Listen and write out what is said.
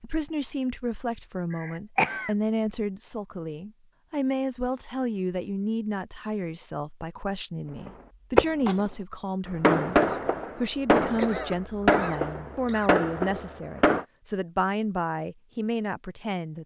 The prisoner seemed to reflect for a moment, and then answered sulkily: "I may as well tell you that you need not tire yourself by questioning me." The journey must have calmed her nerves, for she had become as gentle as a lamb. Formality is necessary, so that by and by he may not pretend that